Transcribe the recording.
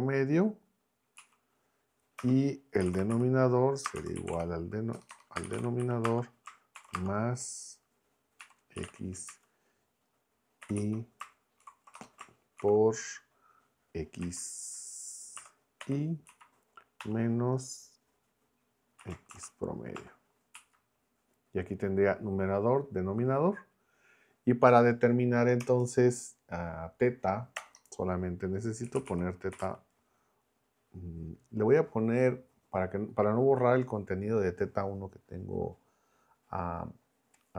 medio y el denominador sería igual al denominador más x y por x y menos x promedio. Y aquí tendría numerador, denominador. Y para determinar entonces teta, solamente necesito poner teta. Le voy a poner, para no borrar el contenido de teta 1 que tengo